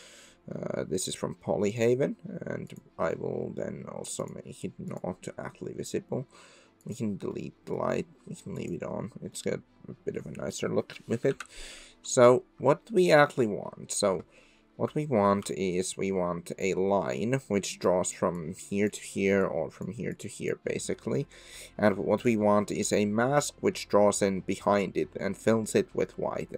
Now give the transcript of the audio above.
This is from Polyhaven, and I will then also make it not actually visible. We can delete the light, we can leave it on. It's got a bit of a nicer look with it. So what we actually want, what we want is we want a line which draws from here to here or from here to here basically. And what we want is a mask which draws in behind it and fills it with white.